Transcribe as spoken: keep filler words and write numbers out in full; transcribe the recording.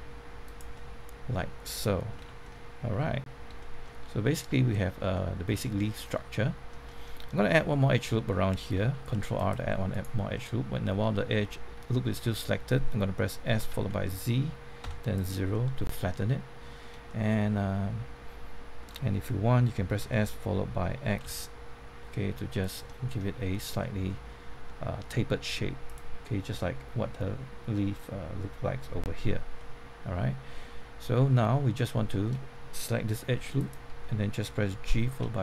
like so. All right, so basically we have uh, the basic leaf structure. I'm going to add one more edge loop around here. Control R to add one more edge loop. But now while the edge loop is still selected, I'm going to press S followed by Z, then zero to flatten it. And uh, and if you want, you can press S followed by X, okay, to just give it a slightly uh, tapered shape, okay, just like what the leaf uh, looks like over here. All right. So now we just want to select this edge loop and then just press G followed by